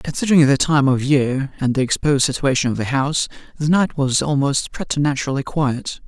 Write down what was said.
Considering the time of year and the exposed situation of the house, the night was almost preternaturally quiet.